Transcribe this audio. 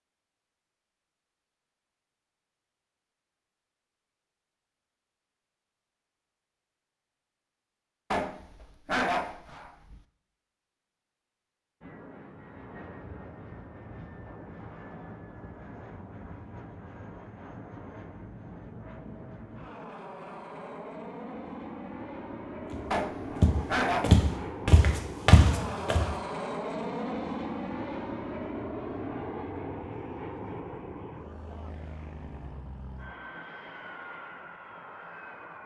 (no speech)